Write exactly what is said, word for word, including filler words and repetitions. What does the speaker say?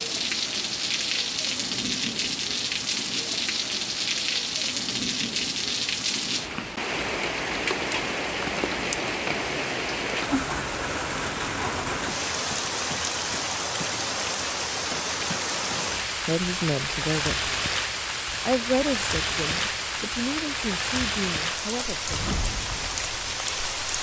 Head his men together. I've read of such women, but to me they seem too dear, however profound.